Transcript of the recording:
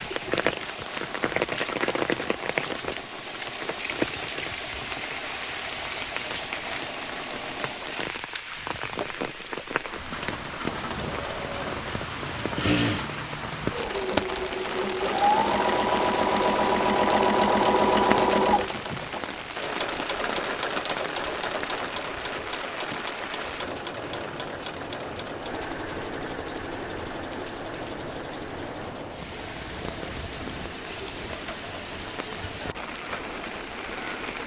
(no speech)